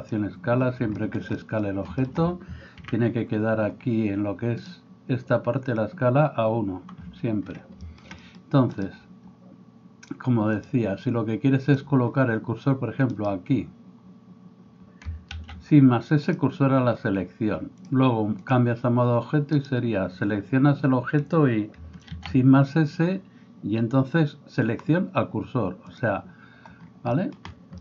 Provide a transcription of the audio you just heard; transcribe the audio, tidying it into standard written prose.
escala, siempre que se escale el objeto tiene que quedar aquí en lo que es esta parte de la escala a 1 siempre. Entonces, como decía, si lo que quieres es colocar el cursor, por ejemplo, aquí, sin más ese cursor a la selección, luego cambias a modo objeto y sería seleccionas el objeto y sin más ese, y entonces selección al cursor, o sea, ¿vale?